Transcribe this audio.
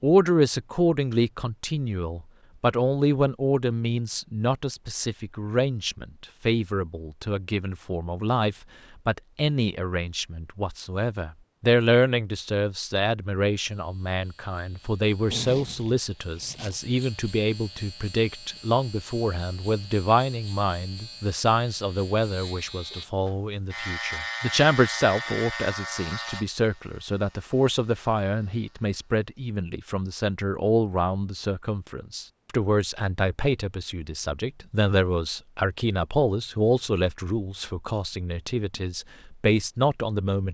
Order is accordingly continual, but only when order means not a specific arrangement favorable to a given form of life, but any arrangement whatsoever. Their learning deserves the admiration of mankind, for they were so solicitous as even to be able to predict long beforehand with divining mind the signs of the weather which was to follow in the future. The chamber itself ought, as it seems, to be circular, so that the force of the fire and heat may spread evenly from the center all round the circumference. Afterwards Antipater pursued this subject. Then there was Archinapolus, who also left rules for casting nativities, based not on the moment